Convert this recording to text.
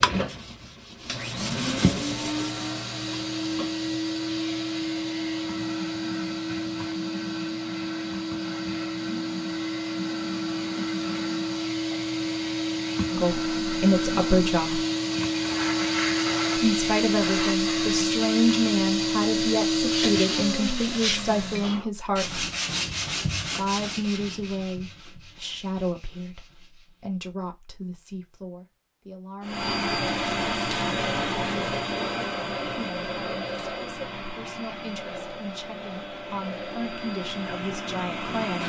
In its upper jaw. In spite of everything, the strange man had as yet succeeded in completely stifling his heart. 5 meters away, a shadow appeared and dropped to the sea floor. The alarm explicit personal interest in checking on the current condition of this giant clan.